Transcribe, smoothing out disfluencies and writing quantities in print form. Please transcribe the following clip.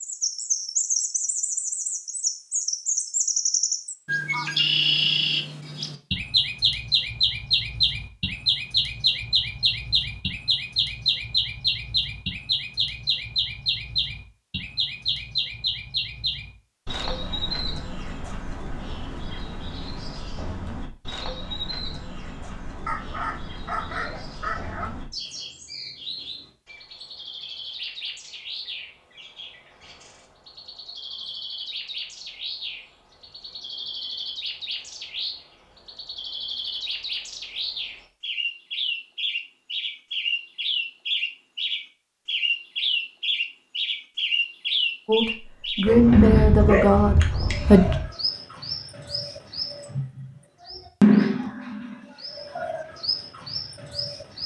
Grim beard of a god,